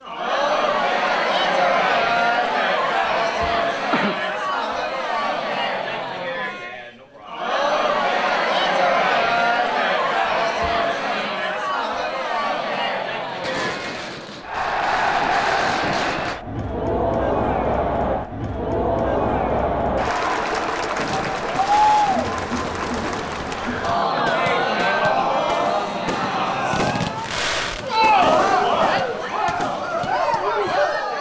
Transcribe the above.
(no speech)